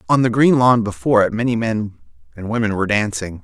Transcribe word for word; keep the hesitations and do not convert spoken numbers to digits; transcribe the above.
On the green lawn before it, many men and women were dancing.